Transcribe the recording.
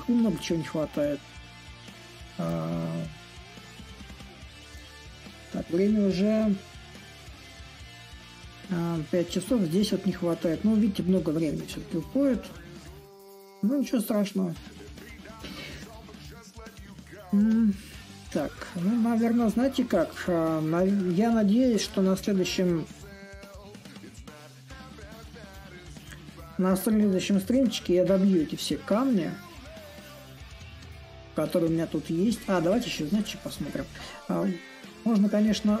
много чего не хватает. Так, время уже 5 часов, здесь вот не хватает. Ну, видите, много времени все-таки уходит. Ну, ничего страшного. Так, ну, наверное, знаете как? Я надеюсь, что на следующем стримчике я добью эти все камни, которые у меня тут есть. Давайте еще, знаете, посмотрим. Можно, конечно,